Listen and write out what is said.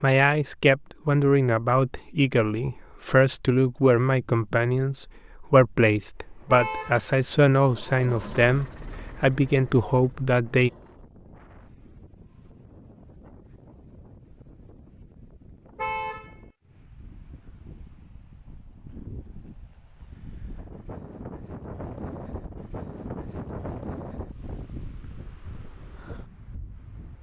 My eyes kept wandering about eagerly, first to look where my companions were placed, but as I saw no sign of them, I began to hope that they